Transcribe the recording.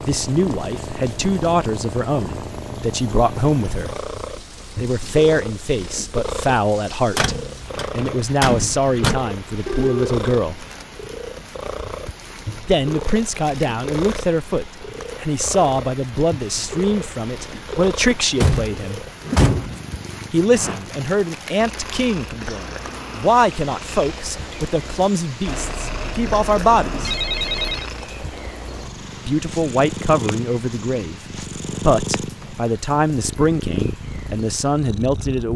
This new wife had 2 daughters of her own that she brought home with her. They were fair in face, but foul at heart, and it was now a sorry time for the poor little girl. Then the prince got down and looked at her foot, and he saw by the blood that streamed from it what a trick she had played him. He listened and heard an ant king complain, "Why cannot folks, with their clumsy beasts, keep off our bodies?" Beautiful white covering over the grave. But by the time the spring came, and the sun had melted it away,